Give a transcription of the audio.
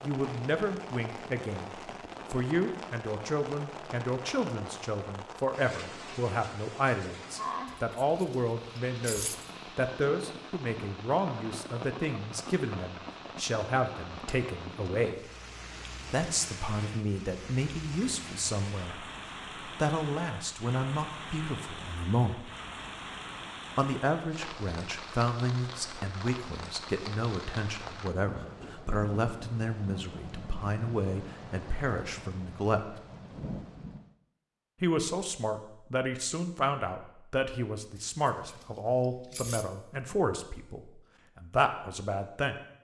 You will never wink again. For you and your children and your children's children forever will have no eyelids, that all the world may know that those who make a wrong use of the things given them shall have them taken away. That's the part of me that may be useful somewhere, that'll last when I'm not beautiful anymore. On the average ranch, foundlings and weaklings get no attention whatever, but are left in their misery to pine away and perish from neglect. He was so smart that he soon found out that he was the smartest of all the meadow and forest people, and that was a bad thing.